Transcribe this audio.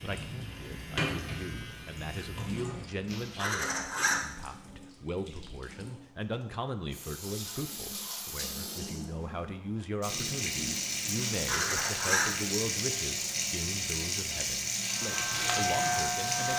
But I can't give, I give you, and that is a real, genuine island, compact, well-proportioned, and uncommonly fertile and fruitful, where, if you know how to use your opportunities, you may, with the help of the world's riches, gain those of heaven. Like a long person and a